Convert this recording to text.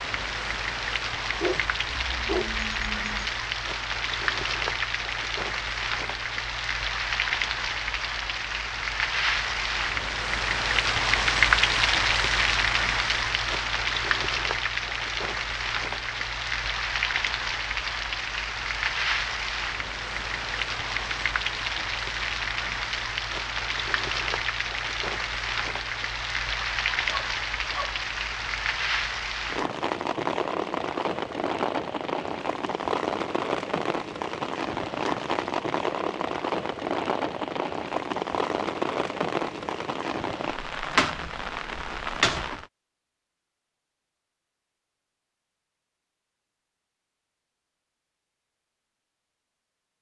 (no speech)